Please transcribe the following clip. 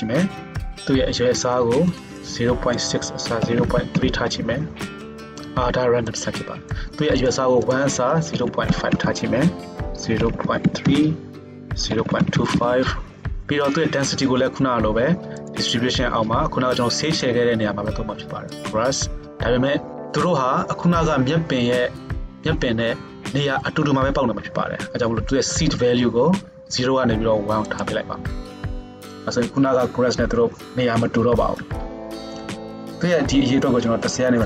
में तो ये HSR को 0.6 सा 0.3 थाची में आधा रैंडम सके बा तो ये HSR को 1 सा 0.5 थाची में 0.3 0.25 फिर तो डेंसिटी को ले खुना लो बे डिस्ट्रीब्यूशन आमा खुना जो से शेयर करे ने आमा तो मत पार प्लस दाबे में तुरो हा खुना का म्यपेन ने नेया अटुटु मा बे पाउना मत पार अजा बोलो तो सीट वैल्यू को 0 ကနေပြီးတော့ 1 ထားပြလိုက်ပါအဲ့ဆိုခုနက cross နဲ့တို့နေရာမတူတော့ပါဘူးသူရဲ့ဒီအရေးအတွက်ကိုကျွန်တော်10